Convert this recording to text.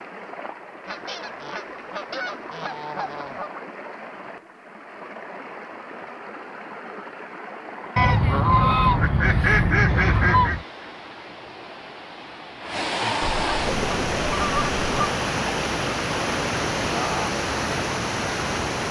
(no speech)